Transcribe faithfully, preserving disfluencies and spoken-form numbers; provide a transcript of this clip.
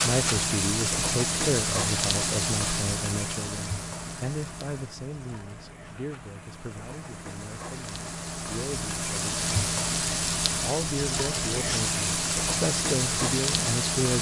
My first duty was to take care of the health of my plant and my children, and if by the same means Beardbrook is provided with the American will be chosen. All Beardbrook will thank you. Best of video, as clear as